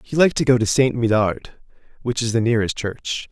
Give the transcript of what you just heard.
He liked to go to Saint Médard, which is the nearest church.